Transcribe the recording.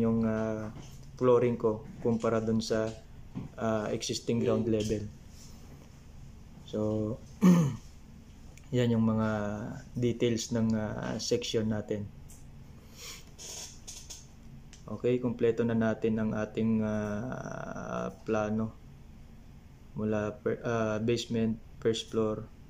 yung flooring ko kumpara dun sa existing ground level. So yan yung mga details ng section natin. Okay, kumpleto na natin ang ating plano mula basement, first floor,